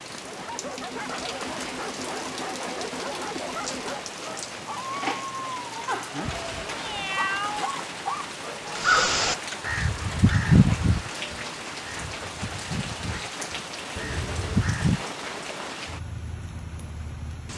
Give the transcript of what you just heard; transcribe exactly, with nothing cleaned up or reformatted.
(no speech)